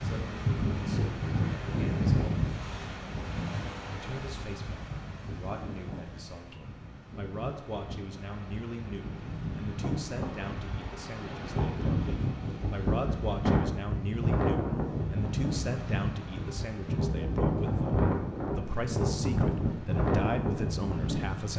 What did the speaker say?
several improvements in his home. He turned his face back. The rod knew that he saw King. By Rod's watch, it was now nearly noon, and the two sat down to eat the sandwiches they had carved. By Rod's watch, it was now nearly noon, and the two sat down to eat the sandwiches they had brought with them. The priceless secret that had died with its owners half a century